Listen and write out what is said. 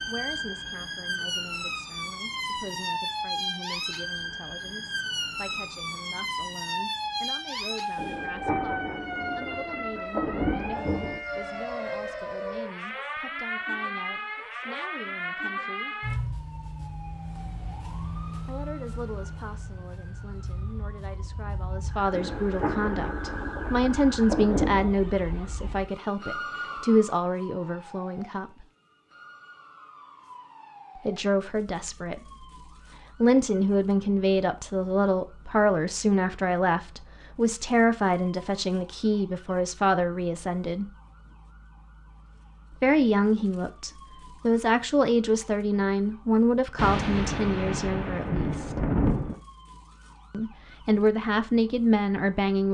Where is Miss Catherine? I demanded sternly, supposing I could frighten him into giving intelligence by catching him thus alone, and on they rode round the grass plot, and the little maiden, who remained with me, was no one else but old Mamie, kept on crying out, "Now we are in the country." I uttered as little as possible against Linton, nor did I describe all his father's brutal conduct, my intentions being to add no bitterness, if I could help it, to his already overflowing cup. It drove her desperate. Linton, who had been conveyed up to the little parlor soon after I left, was terrified into fetching the key before his father reascended. Very young he looked. Though his actual age was 39, one would have called him 10 years younger at least. And where the half-naked men are banging